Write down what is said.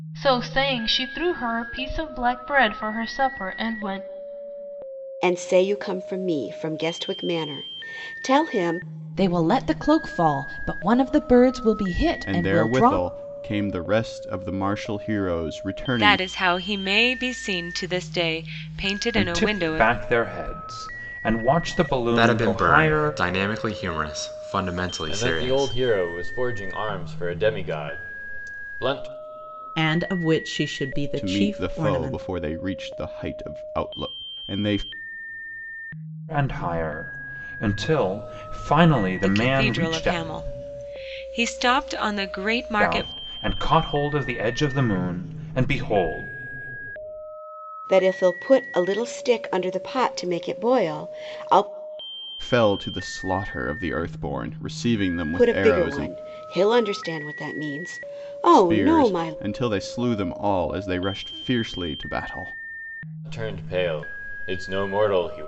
So saying, she threw her a piece of black bread for her supper, and went. And say you come from me, from Guestwick Manor. Tell him they will let the cloak fall, but one of the birds will be hit, and therewithal came the rest of the martial heroes returning. That is how he may be seen to this day, painted in a window. Back their heads and watch the balloon go higher. Dynamically humorous, fundamentally serious. And that the old hero was forging arms for a demigod, blunt, and of which she should be the chief ornament. To meet the foe before they reached the height of outlook, and they and higher, until finally the man reached out. He stopped on the great market and caught hold of the edge of the moon, and behold, that if they'll put a little stick under the pot to make it boil, fell to the slaughter of the earthborn, receiving them with arrows and he'll understand what that means. Oh spears, no, my until they slew them all as they rushed fiercely to battle. Turned pale. It's no mortal, he